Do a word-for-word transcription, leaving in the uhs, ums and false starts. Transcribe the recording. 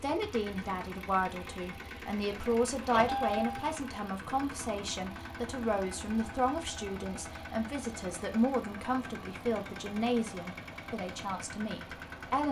Then the Dean had added a word or two, and the applause had died away in a pleasant hum of conversation that arose from the throng of students and visitors that more than comfortably filled the gymnasium where they chanced to meet.